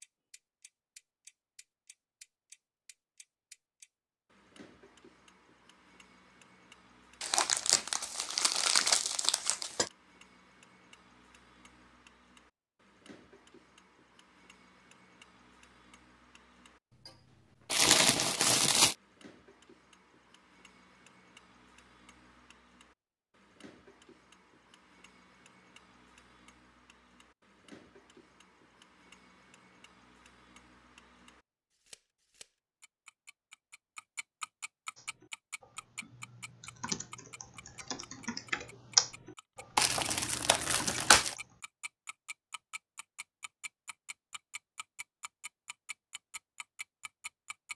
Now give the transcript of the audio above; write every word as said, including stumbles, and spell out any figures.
(no speech)